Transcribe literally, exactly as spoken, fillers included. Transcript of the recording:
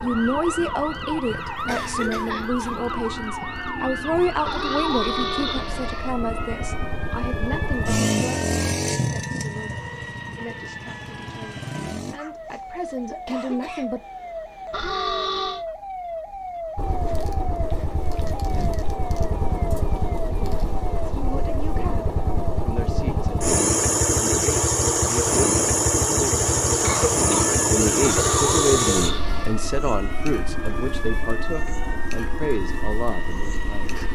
You noisy old idiot, cried Simone, losing all patience. I will throw you out of the window if you keep up such a clam as this. I have nothing but my work, in a distracted tone, and at present can do nothing but... You want a new cab? From their seats and when the eight took away the meat and set on fruits of which they partook, and praised Allah the Most High.